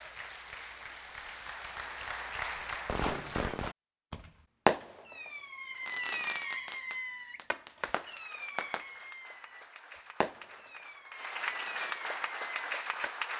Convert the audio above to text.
(no speech)